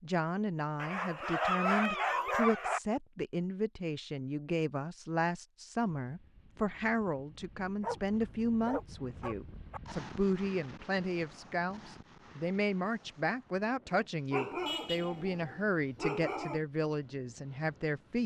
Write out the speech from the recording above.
John and I have determined to accept the invitation you gave us last summer for Harold to come and spend a few months with you. Some booty and plenty of scalps. They may march back without touching you. They will be in a hurry to get to their villages and have their feast.